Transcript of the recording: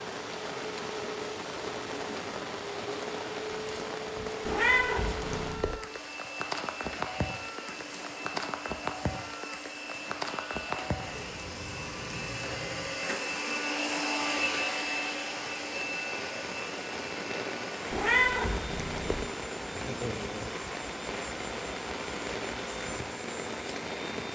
(no speech)